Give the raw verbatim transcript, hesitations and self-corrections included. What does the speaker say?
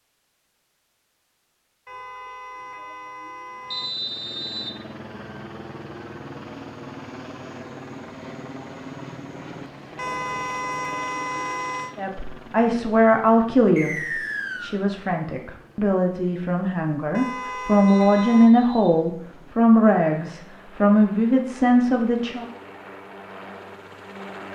I swear I'll kill you. She was frantic. Ability from hunger, from lodging in a hole, from rags, from a vivid sense of the child.